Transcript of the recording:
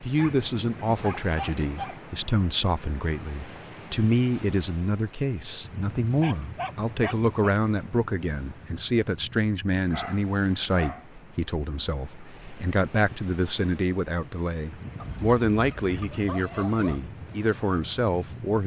To you this is an awful tragedy." His tone softened greatly. "To me it is another case, nothing more. I'll take a look around that brook again and see if that strange man is anywhere in sight," he told himself, and got back to the vicinity without delay. More than likely he came here for money, either for himself or